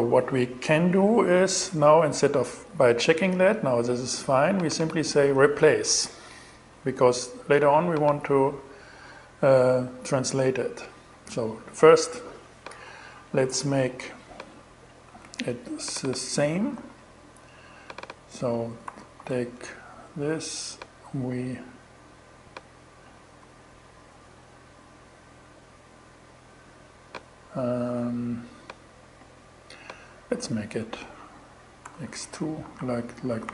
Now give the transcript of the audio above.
What we can do is now, instead of by checking that, now this is fine, we simply say replace, because later on we want to translate it. So first let's make it the same. So take this, we let's make it x2 like